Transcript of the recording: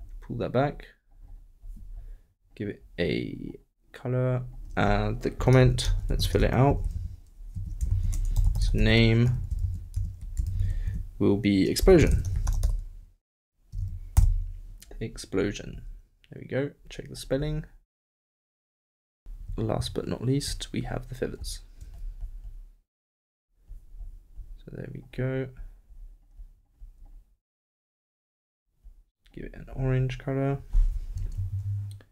pull that back, give it a color, add the comment, let's fill it out. So name will be explosion. Explosion. There we go. Check the spelling. Last but not least, we have the feathers. So there we go. Give it an orange color.